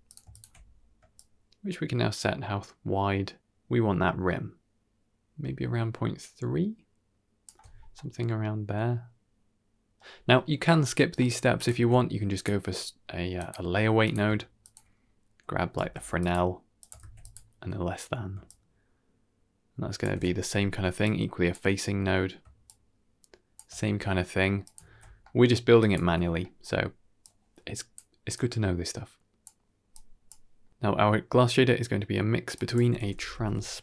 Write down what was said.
which we can now set how wide we want that rim. Maybe around 0.3, something around there. Now you can skip these steps if you want. You can just go for a layer weight node, grab like the Fresnel and the less than. And that's going to be the same kind of thing, equally a facing node. Same kind of thing. We're just building it manually, so it's good to know this stuff. Now our glass shader is going to be a mix between a transparent